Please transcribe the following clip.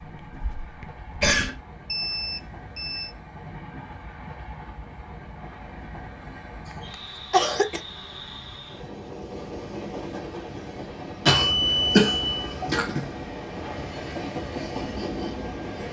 (no speech)